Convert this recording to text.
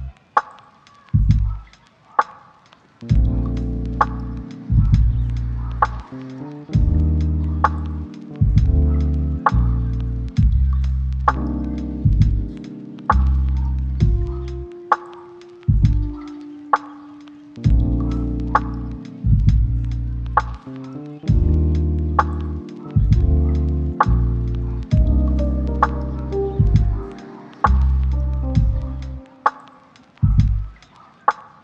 (no speech)